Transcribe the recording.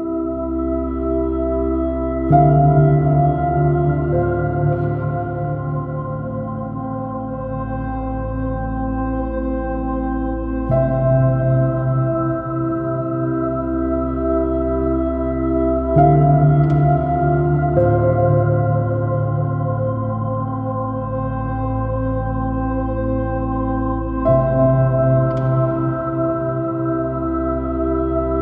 (no speech)